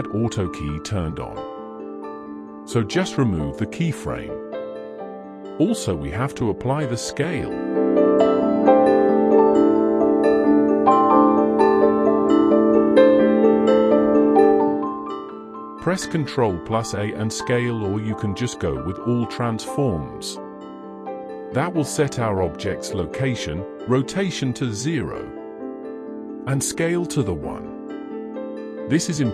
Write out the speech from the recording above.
auto key turned on. So just remove the keyframe. Also, we have to apply the scale. Press Ctrl+A and scale, or you can just go with all transforms. That will set our object's location, rotation to 0, and scale to the 1. This is important.